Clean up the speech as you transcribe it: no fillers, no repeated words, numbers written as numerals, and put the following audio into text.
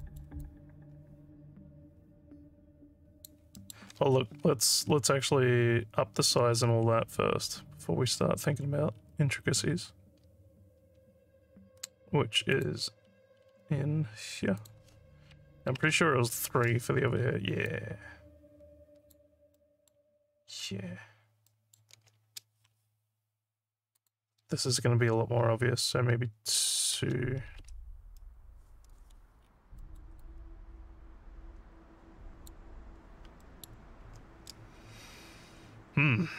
Well, look, let's actually up the size and all that first before we start thinking about intricacies. Which is in here. I'm pretty sure it was 3 for the overhead. Yeah. Yeah. This is going to be a lot more obvious, so maybe 2.